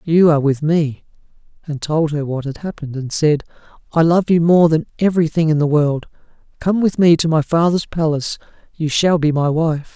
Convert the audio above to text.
You are with me," and told her what had happened, and said, "I love you more than everything in the world. Come with me to my father's palace. You shall be my wife."